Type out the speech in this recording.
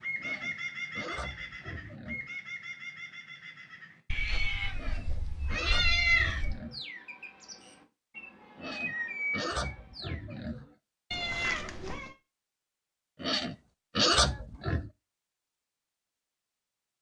(no speech)